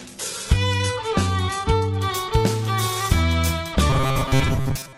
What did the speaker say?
(no speech)